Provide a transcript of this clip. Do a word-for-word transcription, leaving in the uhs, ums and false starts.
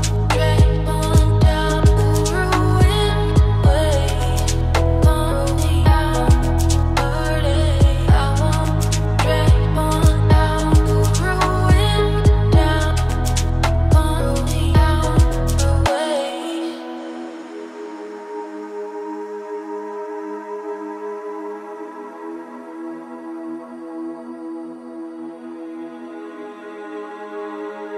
(no speech)